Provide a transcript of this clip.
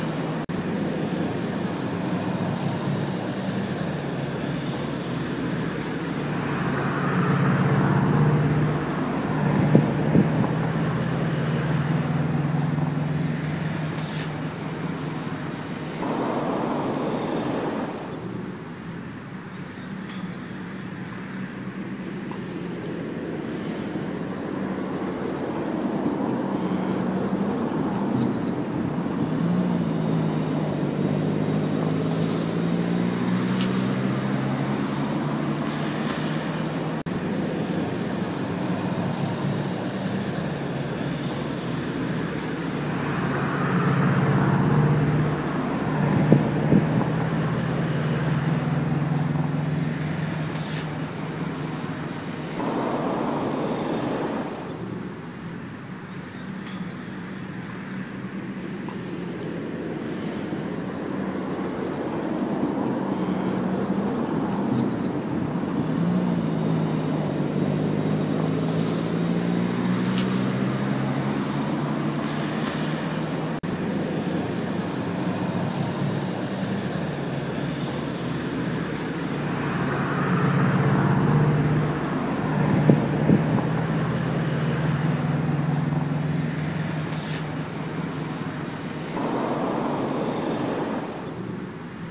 (no speech)